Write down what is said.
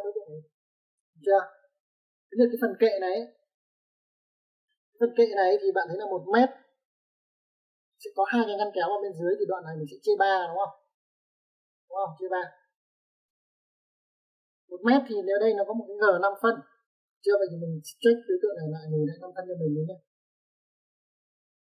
Được chưa? Thế nên cái phần kệ này thì bạn thấy là 1 mét sẽ có 2 cái ngăn kéo ở bên dưới, thì đoạn này mình sẽ chia 3, đúng không? Chia 3. 1 mét thì ở đây nó có một cái G 5 phân. Chưa, vậy thì mình check đối tượng này lại, mình lại 5 phân cho mình đúng không?